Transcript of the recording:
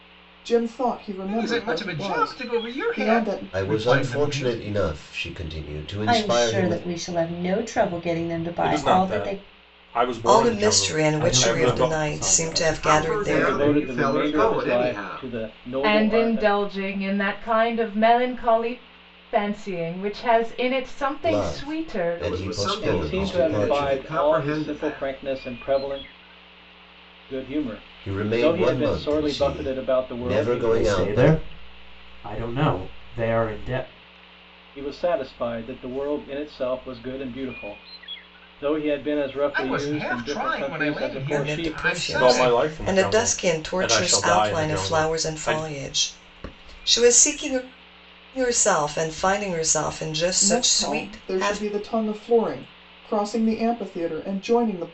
Jim thought he remembered what it was. It wasn't much of a jump to go over your head. I was unfortunate enough, she continued, to inspire him. I'm sure that we shall have no trouble getting them to buy all that they... All the mystery and witchery of the night seemed to have gathered there. And indulging in that kind of melancholy fancying which has in it something sweeter. And he seemed to have imbibed all the simple frankness and prevalent good humor. He remained 1 month, sorely buffeted about the world. Never going out there? I don't know. They are in debt. He was satisfied that the world in itself was good and beautiful. Though he had been as roughly used in different countries as a poor sheep, and a dusky and tortuous outline of flowers and foliage. She was seeking herself and finding herself in just such sweet... There should be the tongue of flooring, crossing the amphitheater and joining the